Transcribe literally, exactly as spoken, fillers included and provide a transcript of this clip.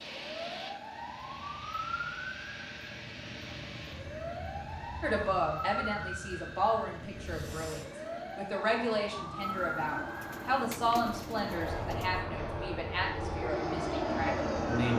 Above evidently sees a ballroom picture of brilliance, with the regulation tender about, how the solemn splendors of the half-notes weave an atmosphere of mystic tragedy. Name